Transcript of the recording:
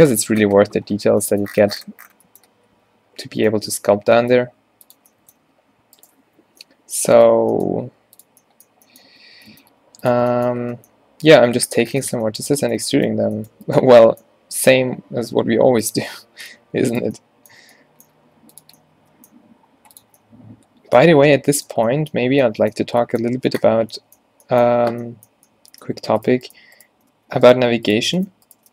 because it's really worth the details that you get to be able to sculpt down there. So yeah, I'm just taking some vortices and extruding them. Well, same as what we always do, isn't it? By the way, at this point, maybe I'd like to talk a little bit about quick topic about navigation.